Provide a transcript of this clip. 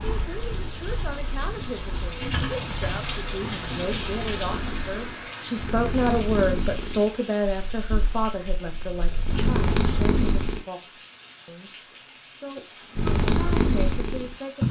He's leaving the church on account of his opinion. It's doubtful he had good at Oxford. She spoke not a word, but stole to bed after her father had left her like a child, shaking with the ball. So, for the sake of